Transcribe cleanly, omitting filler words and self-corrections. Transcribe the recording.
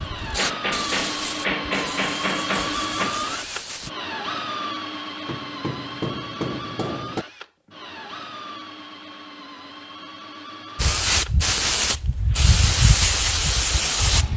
(no speech)